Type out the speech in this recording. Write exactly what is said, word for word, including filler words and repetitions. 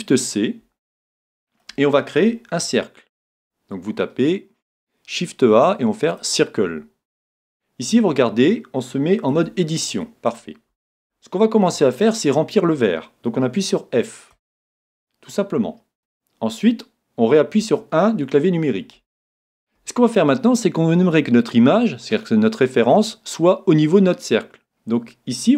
C et on va créer un cercle. Donc vous tapez Shift A et on va faire Circle. Ici, vous regardez, on se met en mode édition. Parfait. Ce qu'on va commencer à faire, c'est remplir le vert. Donc on appuie sur F. Tout simplement. Ensuite, on réappuie sur un du clavier numérique. Ce qu'on va faire maintenant, c'est qu'on aimerait que notre image, c'est-à-dire que notre référence, soit au niveau de notre cercle. Donc ici,